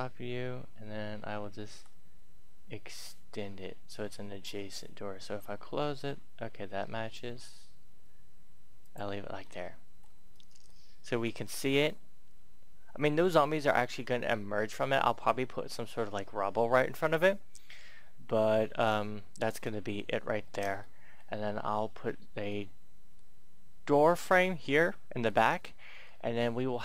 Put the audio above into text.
top view, and then I will just extend it so it's an adjacent door. So if I close it, okay, that matches. I'll leave it like there so we can see it. I mean, those zombies are actually going to emerge from it. I'll probably put some sort of like rubble right in front of it, but that's going to be it right there. And then I'll put a door frame here in the back, and then we will